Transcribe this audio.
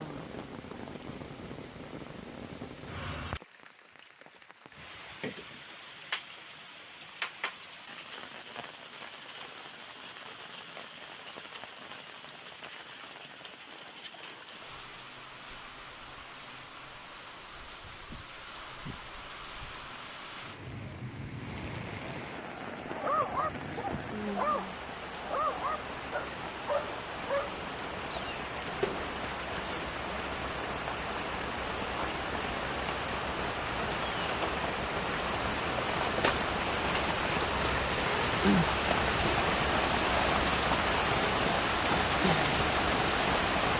(no speech)